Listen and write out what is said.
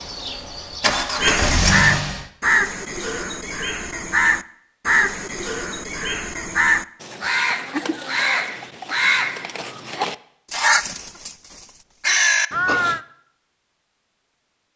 (no speech)